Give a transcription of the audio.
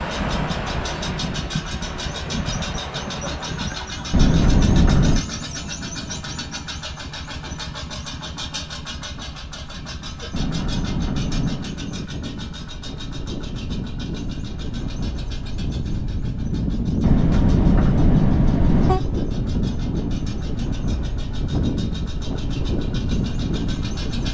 (no speech)